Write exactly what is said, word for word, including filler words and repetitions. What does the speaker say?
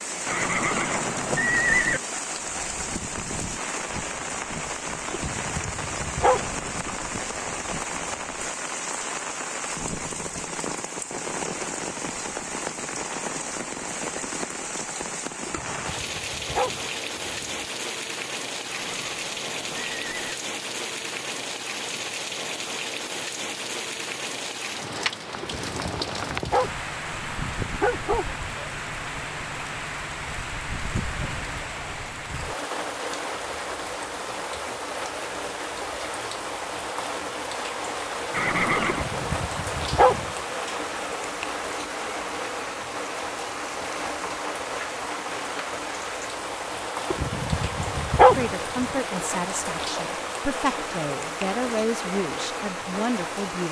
Greater comfort and satisfaction. Perfecto, Veta Rose Rouge, a wonderful beauty.